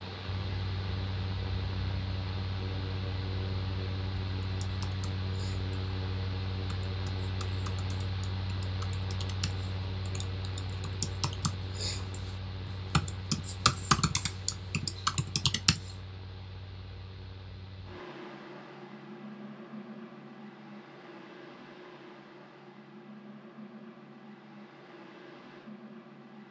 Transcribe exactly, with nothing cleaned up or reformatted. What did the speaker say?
(no speech)